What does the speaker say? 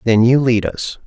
then you lead us.